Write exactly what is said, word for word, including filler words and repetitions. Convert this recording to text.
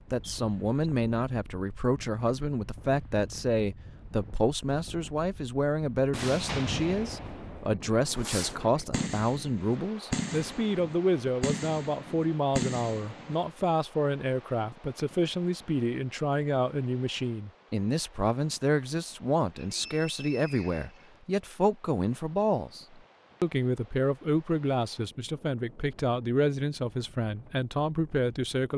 that some woman may not have to reproach her husband with the fact that, say, the postmaster's wife is wearing a better dress than she is? A dress which has cost a thousand rubles? The speed of the Wizard was now about forty miles an hour. Not fast for an aircraft, but sufficiently speedy in trying out a new machine. In this province there exists want and scarcity everywhere, yet folk go in for balls. Looking with a pair of opera glasses, Mister Fenwick picked out the residence of his friend, and Tom prepared to circle